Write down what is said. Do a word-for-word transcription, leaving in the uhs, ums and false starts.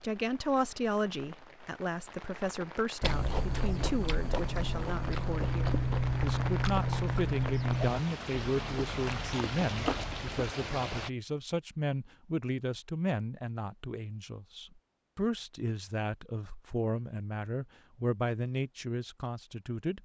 Gigantosteology. At last the professor burst out between two words which I shall not record here. This could not so fittingly be done if they were to assume true men, because the properties of such men would lead us to men and not to angels. First is that of form and matter, whereby the nature is constituted,